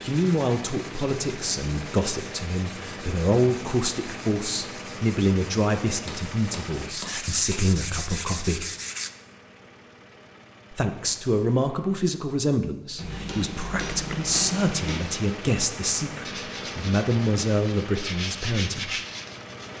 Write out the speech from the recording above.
She meanwhile talked politics and gossip to him with her old caustic force, nibbling a dry biscuit at intervals and sipping a cup of coffee. Thanks to a remarkable physical resemblance, he was practically certain that he had guessed the secret of Mademoiselle Le Breton's parentage.